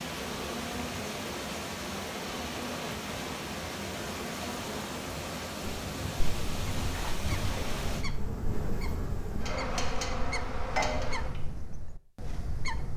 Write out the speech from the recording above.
(no speech)